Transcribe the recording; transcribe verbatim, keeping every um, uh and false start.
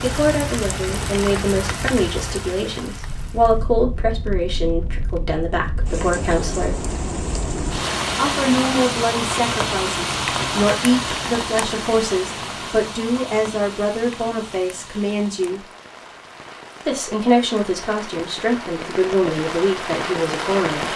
He poured out the liquor and made the most friendly gesticulations, while a cold perspiration trickled down the back of the poor counselor. Offer no more bloody sacrifices, nor eat the flesh of horses, but do as our brother Boniface commands you. This, in connection with his costume, strengthened the good woman in the belief that he was a foreigner.